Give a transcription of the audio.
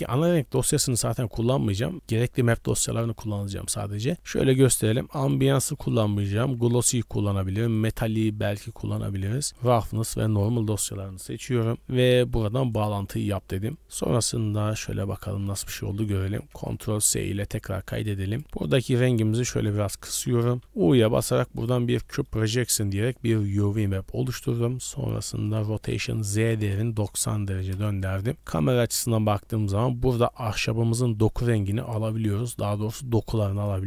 Ana renk dosyasını zaten kullanmayacağım. Gerekli map dosyalarını kullanacağım sadece. Şöyle gösterelim. Ambiyance'ı kullanmayacağım. Glossy'yi kullanabilirim. Metalliği belki kullanabiliriz. Roughness ve normal dosyalarını seçiyorum. Ve buradan bağlantıyı yap dedim. Sonrasında şöyle bakalım nasıl bir şey oldu görelim. Ctrl+C ile tekrar kaydedelim. Buradaki rengimizi şöyle biraz kısıyorum. U'ya basarak buradan bir Cube Projection diyerek bir UV map oluşturdum. Sonrasında Rotation Z değerini 90 derece döndürdüm. Kamera açısından baktığım zaman burada ahşabımızın doku rengini alabiliyoruz. Daha doğrusu dokularını alabiliyoruz.